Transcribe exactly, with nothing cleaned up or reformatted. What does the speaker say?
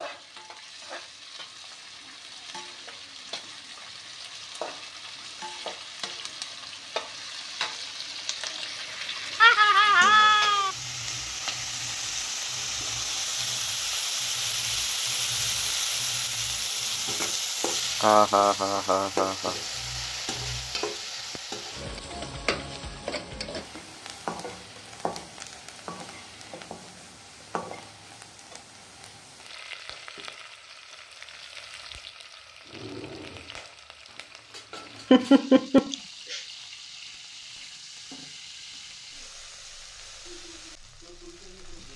Ha ha ha ha ha ha.